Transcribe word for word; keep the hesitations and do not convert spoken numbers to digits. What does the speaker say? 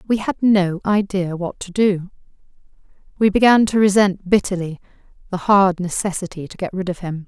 We had no idea what to do. We began to resent bitterly the hard necessity to get rid of him.